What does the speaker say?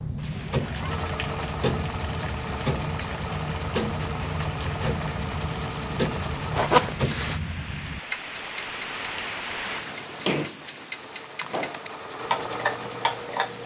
(no speech)